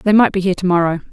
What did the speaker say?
They might be here tomorrow.